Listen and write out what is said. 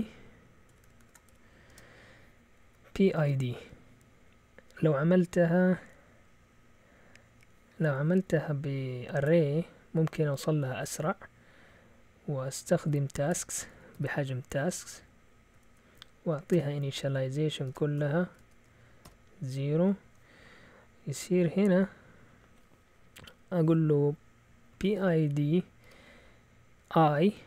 PID لو عملتها بأري ممكن أوصل لها أسرع، واستخدم تاسكس بحجم تاسكس واعطيها initialization كلها 0. يصير هنا اقول له PID I